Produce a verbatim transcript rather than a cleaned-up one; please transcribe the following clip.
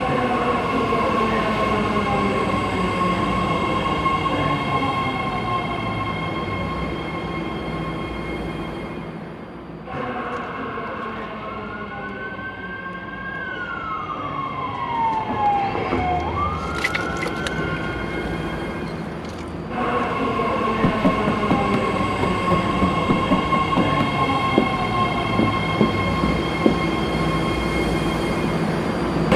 (no speech)